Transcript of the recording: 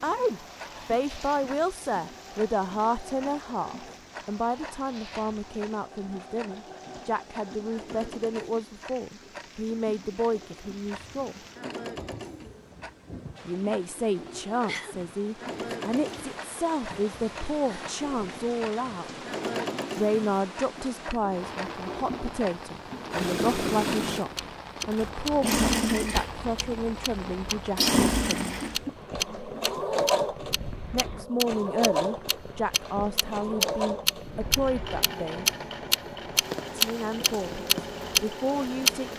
Oh, faced by Will, sir, with a heart and a half. And by the time the farmer came out from his dinner, Jack had the roof better than it was before, for he made the boy give him new straw. You may say chance, says he, and it itself is the poor chance all out. Reynard dropped his prize like a hot potato, and was off like a shot, and the poor boy came back fluttering and trembling to Jack and his king. Next morning early, Jack asked how he'd been employed that day. 13 and 4. Before you sit